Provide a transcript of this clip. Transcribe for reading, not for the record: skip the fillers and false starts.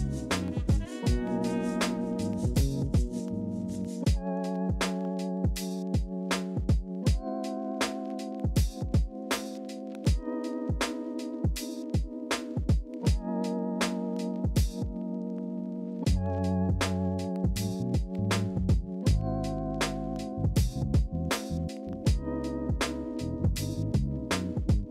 (no speech)